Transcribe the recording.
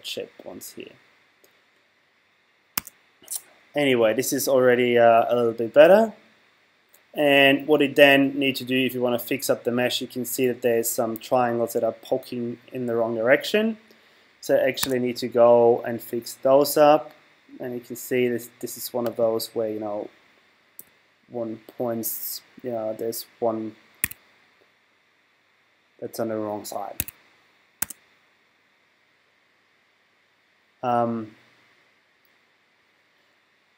check once here. Anyway, this is already a little bit better. And what you then need to do if you want to fix up the mesh, you can see that there's some triangles that are poking in the wrong direction. So I actually need to go and fix those up. And you can see this is one of those where, you know, one points, you know, there's one that's on the wrong side.